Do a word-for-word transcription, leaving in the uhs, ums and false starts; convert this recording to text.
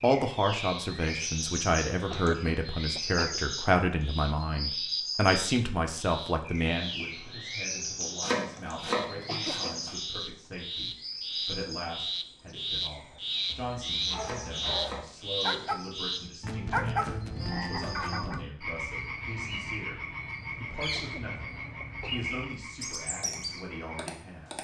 All the harsh observations which I had ever heard made upon his character crowded into my mind, and I seemed to myself like the man who had put his head into the lion's mouth great many times with perfect safety, but at last had it been all. Johnson, in his efforts, a slow, deliberate, and distinct manner, was uncommonly impressive. He is sincere. He parts with nothing. He is only superadding to what he already has.